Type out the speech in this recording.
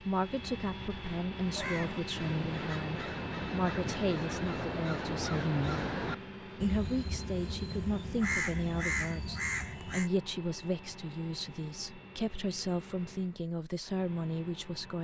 Margaret took up her pen and swelled with trembling hand. Margaret Hale is not the girl to say no. In her weak state she could not think of any other words, and yet she was vexed to use these, kept herself from thinking of the ceremony which was going